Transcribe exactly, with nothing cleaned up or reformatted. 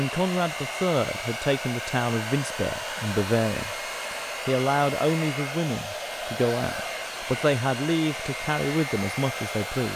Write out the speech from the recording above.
When Conrad the Third had taken the town of Winsberg in Bavaria, he allowed only the women to go out, but they had leave to carry with them as much as they pleased.